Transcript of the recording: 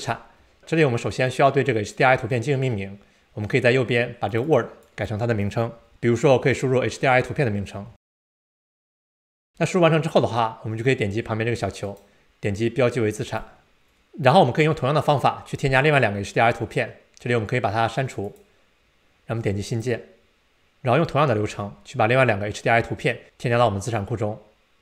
差。这里我们首先需要对这个 HDRI 图片进行命名，我们可以在右边把这个 word 改成它的名称，比如说我可以输入 HDRI 图片的名称。那输入完成之后的话，我们就可以点击旁边这个小球，点击标记为自产，然后我们可以用同样的方法去添加另外2个 HDRI 图片，这里我们可以把它键删除，让我们点击新建，然后用同样的流程去把另外2个 HDRI 图片添加到我们资产库中。